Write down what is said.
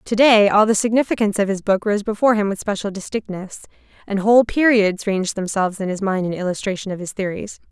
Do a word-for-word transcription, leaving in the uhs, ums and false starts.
Today, all the significance of his book rose before him with special distinctness, and whole periods ranged themselves in his mind in illustration of his theories.